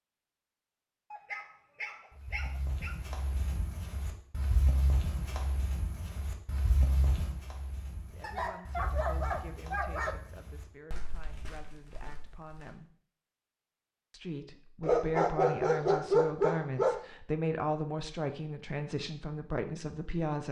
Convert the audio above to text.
Everyone seems supposed to give imitations of the spirit of time rather than to act upon them. Street, with bare brawny arms and soiled garments, they made all the more striking the transition from the brightness of the piazza